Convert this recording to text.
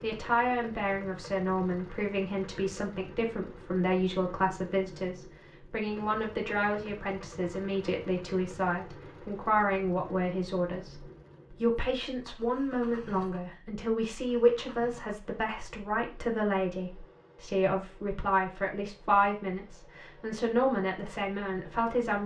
the attire and bearing of Sir Norman proving him to be something different from their usual class of visitors, bringing one of the drowsy apprentices immediately to his side, inquiring what were his orders. "Your patience 1 moment longer, until we see which of us has the best right to the lady," Steerforth replied for at least 5 minutes, and Sir Norman at the same moment felt his